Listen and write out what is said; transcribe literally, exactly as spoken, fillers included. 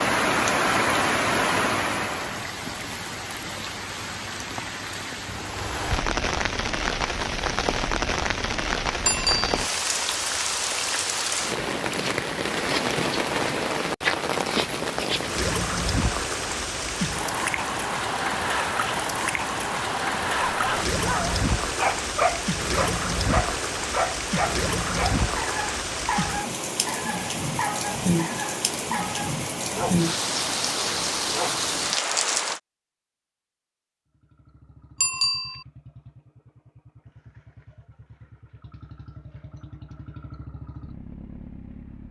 (no speech)